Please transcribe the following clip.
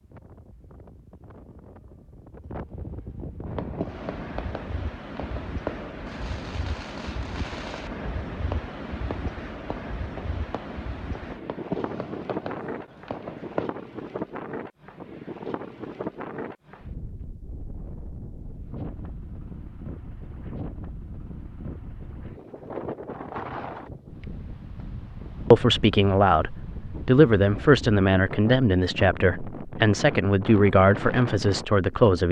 For speaking aloud. Deliver them first in the manner condemned in this chapter, and second with due regard for emphasis toward the close of